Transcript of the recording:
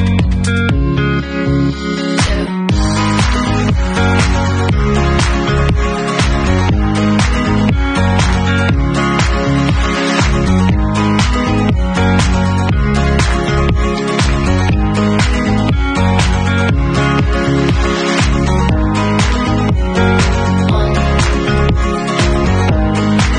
(no speech)